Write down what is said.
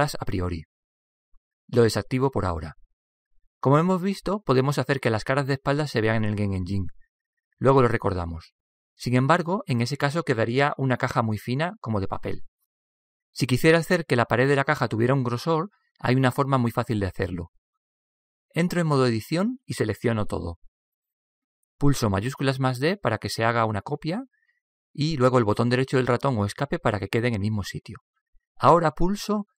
a priori. Lo desactivo por ahora. Como hemos visto, podemos hacer que las caras de espaldas se vean en el Game Engine. Luego lo recordamos. Sin embargo, en ese caso quedaría una caja muy fina, como de papel. Si quisiera hacer que la pared de la caja tuviera un grosor, hay una forma muy fácil de hacerlo. Entro en modo edición y selecciono todo. Pulso mayúsculas+D para que se haga una copia y luego el botón derecho del ratón o escape para que quede en el mismo sitio. Ahora pulso